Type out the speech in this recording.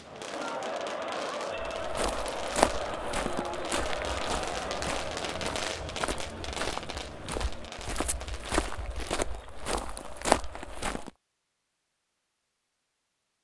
(no speech)